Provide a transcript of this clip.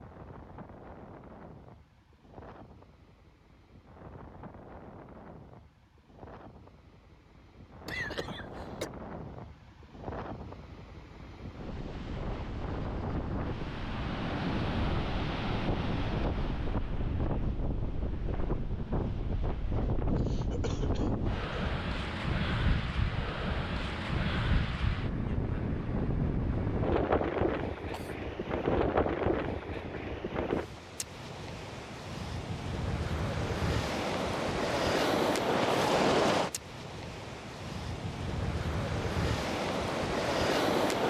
(no speech)